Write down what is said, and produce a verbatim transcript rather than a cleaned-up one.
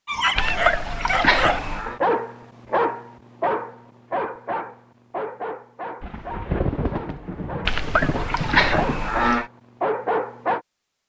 (no speech)